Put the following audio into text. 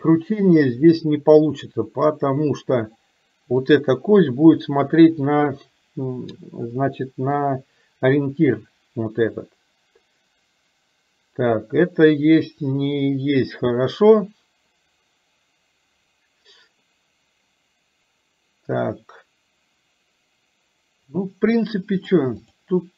кручения здесь не получится, потому что вот эта кость будет смотреть на, значит, на ориентир вот этот. Так, это есть, не есть хорошо. Так. Ну, в принципе, что? Тут